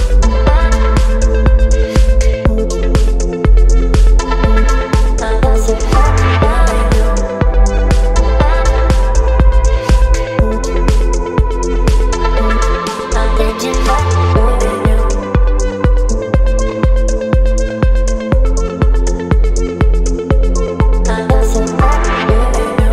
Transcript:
(no speech)